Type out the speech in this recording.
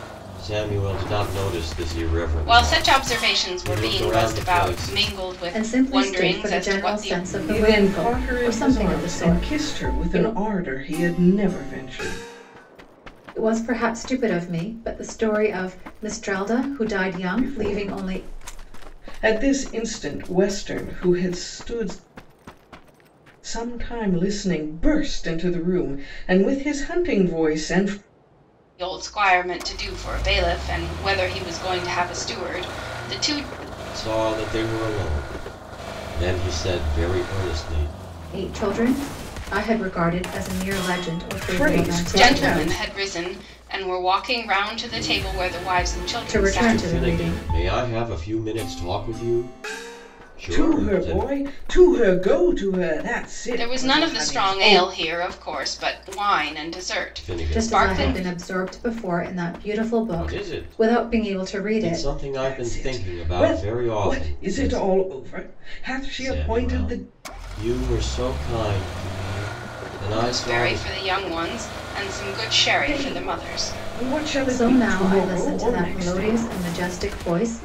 Samuel did not notice this irreverence. While such observations were being buzzed about, mingled with wonderings as to what sense of the wind caught her or something of the sort, and kissed her with an ardor he had never ventured. It was perhaps stupid of me, but the story of Mistralda, who died young, leaving only... At this instant, Western, who had stood some time listening, burst into the room, and with his hunting voice and... the old squire meant to do for a bailiff, and whether he was going to have a steward, the two saw that they were alone. Then he said very earnestly, 8 children? I had regarded as a mere legend or fable. Gentlemen had risen and were walking round to the table where the wives and children to return to the reading. May I have a few minutes' talk with you? Sure, to her, boy. To her, go to her. That's it. There was none of the strong ale here, of course, but wine and dessert. Finnegan. Just as I had been absorbed before in that beautiful book, what is it? Without being able to read it. It's something I've been thinking about very often. What? Is it all over? Hath she appointed the... You were so kind to me. And I sperry for the young ones, and some good sherry for the mothers. What shall it be? So now I listen to that melodious and majestic voice,